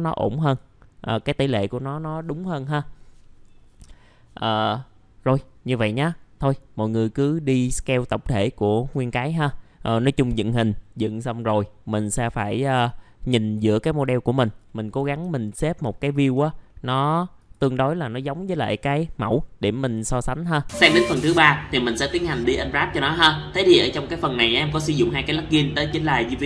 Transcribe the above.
nó ổn hơn, cái tỷ lệ của nó đúng hơn ha. Rồi như vậy nhá, thôi mọi người cứ đi scale tổng thể của nguyên cái ha. Nói chung dựng hình, dựng xong rồi mình sẽ phải nhìn giữa cái model của mình cố gắng mình xếp một cái view á, nó tương đối là nó giống với lại cái mẫu để mình so sánh ha. Sang đến phần thứ 3 thì mình sẽ tiến hành đi unwrap cho nó ha. Thế thì ở trong cái phần này em có sử dụng hai cái plugin, đó chính là